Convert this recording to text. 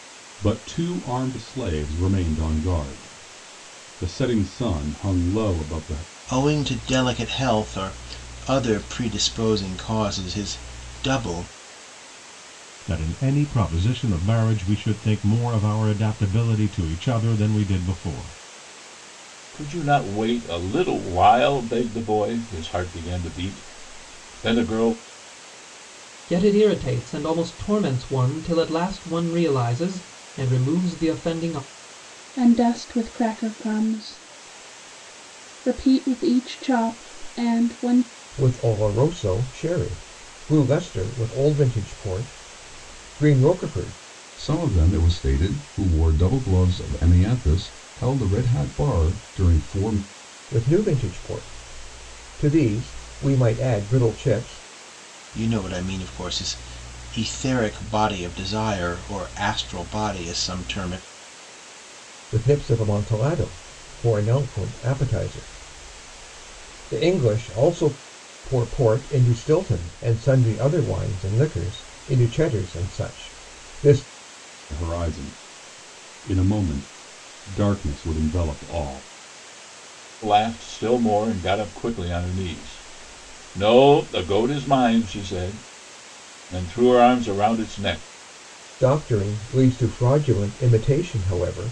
But 2 armed slaves remained on guard. The setting sun hung low above the... Owing to delicate health or other predisposing causes, his double... That in any proposition of marriage we should think more of our adaptability to each other than we did before. Could you not wait a little while, begged the boy. His heart began to beat. Then the girl... Yet it irritates and almost torments one till at last one realizes and removes the offending... And dust with cracker crumbs. Repeat with each chop, and when... With Oloroso sherry, Blue Leicester with Old Vintage port, Green Roquefort. Some of them, it was stated, who wore double gloves of amianthus, held the red hat bar during 4... With New Vintage port. To these, we might add brittle chips. You know what I mean, of course, is etheric body of desire, or astral body, as some term it. With nips of Amontillado, for an eloquent appetizer. The English also pour port into Stilton and sundry other wines and liquors, into cheddars and such. This horizon. In a moment, darkness would envelop all. Laughed still more and got up quickly on her knees. No, the goat is mine, she said, and threw her arms around its neck. Doctoring leads to fraudulent imitation, however,